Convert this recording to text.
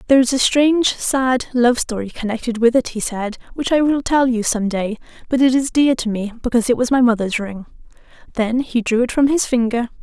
There's a strange, sad love story connected with it, he said, which I will tell you someday, but it is dear to me because it was my mother's ring. Then he drew it from his finger,